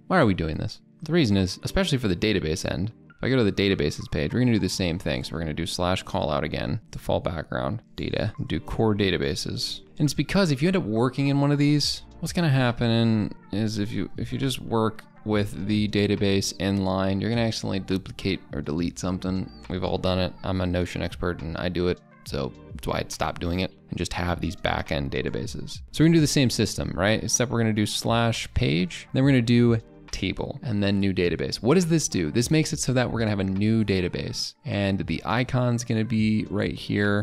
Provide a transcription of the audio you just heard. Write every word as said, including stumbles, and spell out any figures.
Why are we doing this? The reason is, especially for the database end, if I go to the databases page, we're gonna do the same thing. So we're gonna do slash callout again, default background, data, and do core databases. And it's because if you end up working in one of these, what's gonna happen is if you if you just work with the database inline, you're gonna accidentally duplicate or delete something. We've all done it. I'm a Notion expert and I do it. So that's why I'd stop doing it and just have these backend databases. So we're gonna do the same system, right? Except we're gonna do slash page, then we're gonna do table and then new database. What does this do? This makes it so that we're gonna have a new database and the icon's gonna be right here.